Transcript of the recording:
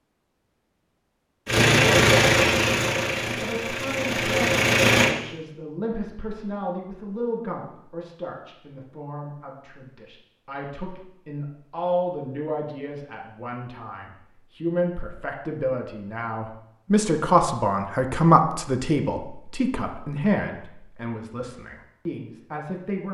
Is the limpest personality with a little gum or starch in the form of tradition. I took in all the new ideas at one time. Human perfectibility now. Mr. Casaubon had come up to the table, teacup in hand, and was listening. As if they were